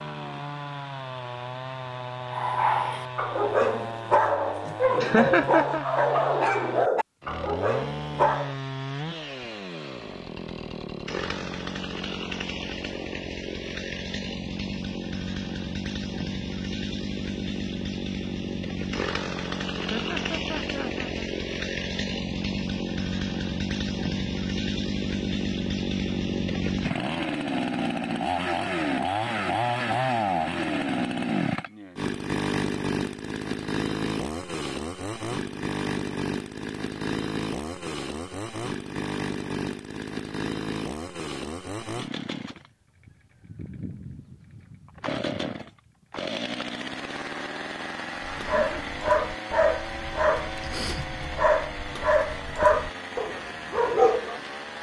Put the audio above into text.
(no speech)